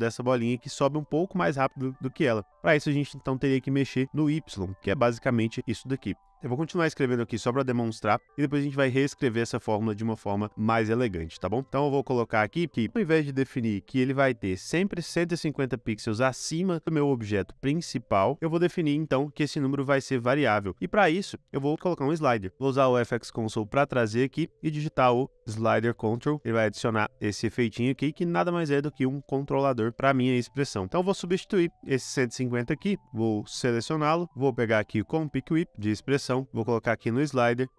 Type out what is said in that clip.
dessa bolinha que sobe um pouco mais rápido do que ela. Para isso a gente então teria que mexer no Y, que é basicamente isso daqui. Eu vou continuar escrevendo aqui só para demonstrar e depois a gente vai reescrever essa fórmula de uma forma mais elegante, tá bom? Então eu vou colocar aqui que ao invés de definir que ele vai ter sempre 150 pixels acima do meu objeto principal, eu vou definir então que esse número vai ser variável. E para isso eu vou colocar um slider. Vou usar o FX Console para trazer aqui e digitar o slider control. Ele vai adicionar esse efeitinho aqui que nada mais é do que um controlador para minha expressão. Então eu vou substituir esse 150 aqui, vou selecioná-lo, vou pegar aqui com o pick whip de expressão, vou colocar aqui no slider